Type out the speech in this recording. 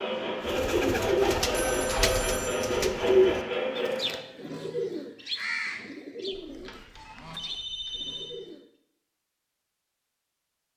(no speech)